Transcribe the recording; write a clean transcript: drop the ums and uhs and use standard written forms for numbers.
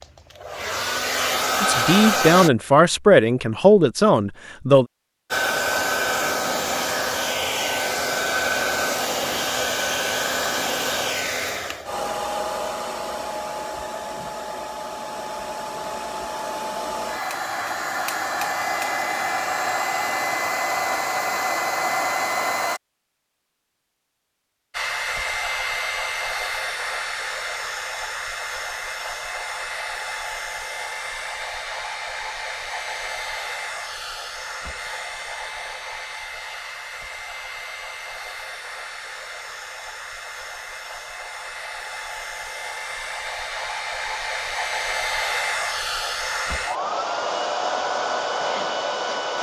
It's deep down and far spreading, can hold its own, though